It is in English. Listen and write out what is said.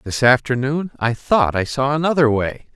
This afternoon, I thought I saw another way.